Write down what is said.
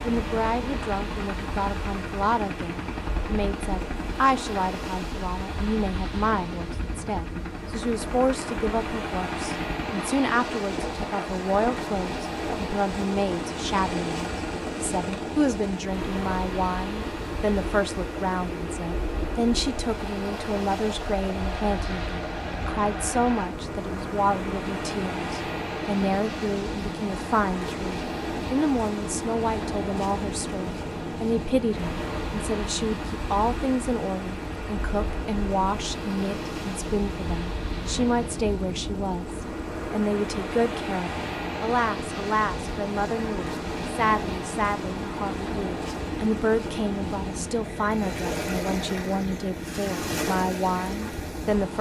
When the bride had drunk and would have got upon Falada again, the maid said, I shall ride upon Falada, and you may have my horse instead. So she was forced to give up her horse, and soon afterwards took off her royal clothes and put on her maid's shabby ones. Said, Who has been drinking my wine? Then the first looked round and said, Then she took me into her mother's grave and planted me, and cried so much that it was watered with her tears. And there it grew and became a fine tree. In the morning, Snow White told them all her story, and they pitied her, and said if she would keep all things in order, and cook and wash and knit and spin for them, she might stay where she was, and they would take good care of her. Alas, alas, grandmother knew, sadly, sadly, her heart grew, and the bird came and brought a still finer dress than the one she had worn the day before, my wine. Then the